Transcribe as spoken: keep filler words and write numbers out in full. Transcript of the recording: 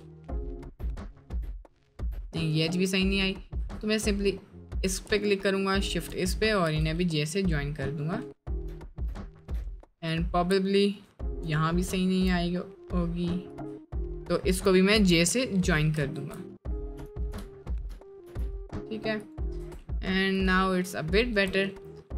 नहीं, ये एच भी सही नहीं आई, तो मैं सिंपली इस पे क्लिक करूँगा, शिफ्ट इस पे, और इन्हें भी जे से ज्वाइन कर दूँगा। एंड प्रॉबेबली यहाँ भी सही नहीं आएगी होगी, तो इसको भी मैं जे से ज्वाइन कर दूँगा। ठीक है, and now it's a bit better.